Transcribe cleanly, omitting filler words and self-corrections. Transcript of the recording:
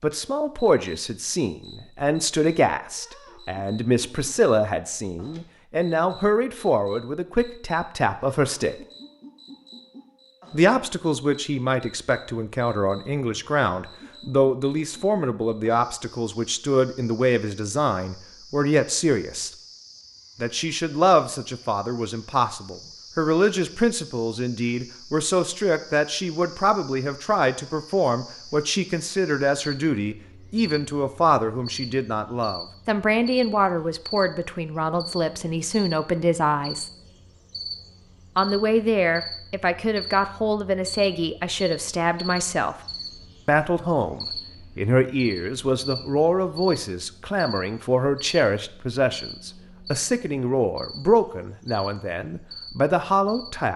But Small Porges had seen, and stood aghast, and Miss Priscilla had seen, and now hurried forward with a quick tap-tap of her stick. The obstacles which he might expect to encounter on English ground, though the least formidable of the obstacles which stood in the way of his design, were yet serious. That she should love such a father was impossible. Her religious principles, indeed, were so strict that she would probably have tried to perform what she considered as her duty, even to a father whom she did not love. Some brandy and water was poured between Ronald's lips, and he soon opened his eyes. On the way there, if I could have got hold of an assegai, I should have stabbed myself. Battled home. In her ears was the roar of voices clamoring for her cherished possessions, a sickening roar, broken, now and then, by the hollow tap